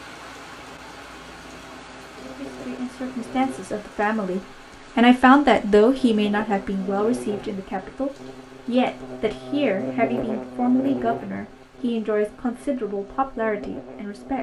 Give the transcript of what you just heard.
History and circumstances of the family, and I found that though he may not have been well received in the capital, yet that here, having been formerly governor, he enjoys considerable popularity and respect.